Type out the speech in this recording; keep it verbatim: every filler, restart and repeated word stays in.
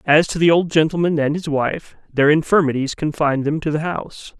As to the old gentleman and his wife, their infirmities confined them to the house.